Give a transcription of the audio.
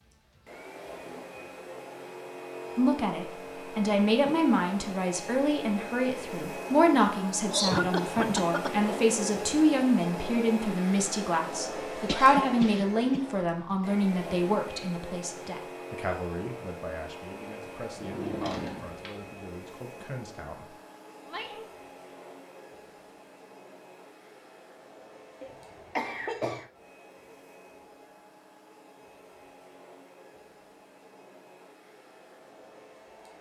Look at it. And I made up my mind to rise early and hurry it through. More knockings had sounded on the front door, and the faces of 2 young men peered in through the misty glass, the crowd having made a lane for them on learning that they worked in the place of death. The cavalry, led by Ashby, began to press the enemy army in front of a village called Kernstown.